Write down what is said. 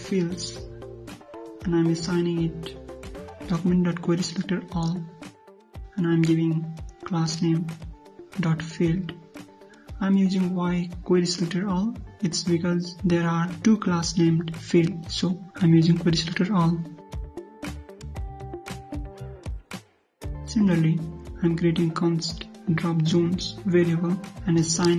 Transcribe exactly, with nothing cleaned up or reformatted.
fields, and I'm assigning it document.querySelector all, and I'm giving class name dot field. I'm using why querySelector all. It's because there are two class named field, so I'm using querySelector all. Similarly, I'm creating const drop zones variable and assign